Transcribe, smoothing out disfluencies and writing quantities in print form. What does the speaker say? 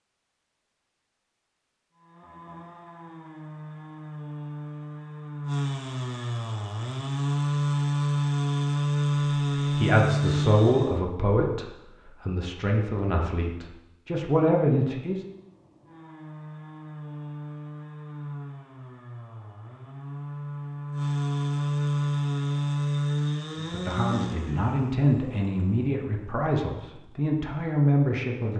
He adds the soul of a poet and the strength of an athlete. Just whatever it is. But the Hans did not intend any immediate reprisals. The entire membership of the